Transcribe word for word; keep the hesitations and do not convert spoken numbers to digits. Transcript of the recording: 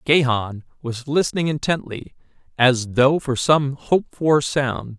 Gahan was listening intently, as though for some hoped-for sound.